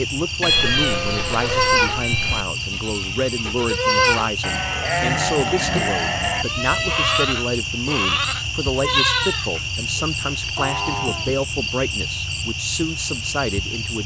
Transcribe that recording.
It looked like the moon when it rises from behind clouds and glows red and lurid from the horizon, and so this glowed, but not with the steady light of the moon, for the light was fitful and sometimes flashed into a baleful brightness, which soon subsided into a